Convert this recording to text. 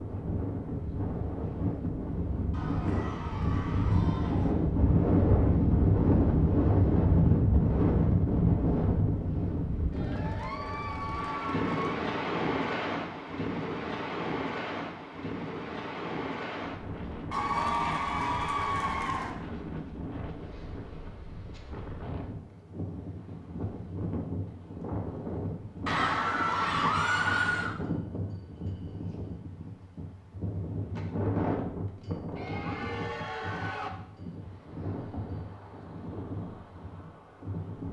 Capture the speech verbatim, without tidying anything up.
(no speech)